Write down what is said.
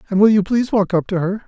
And will you please walk up to her?